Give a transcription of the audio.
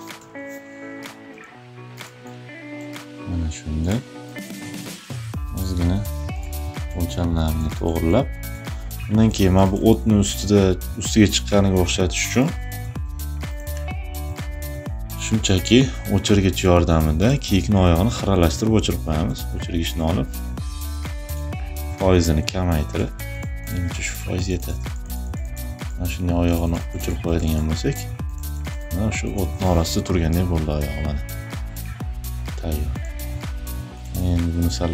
Mana shunday ozgina o'lchamlarini to'g'rilab, undan keyin mana bu o'tni ustiga chiqqaniga o'xshatish uchun shunchaki o'chirgich yordamida kiyikning oyog'ini xiralashtirib o'chirib qo'yamiz. O'chirgichni olib foizini kamaytirib, menimcha shu foiz yetadi. Mana shunday oyog'ini o'chirib qo'yadigan bo'lsak, mana shu o'tning orasida turgandek bo'ldi oyog'i mana. Tayyor. Endi buni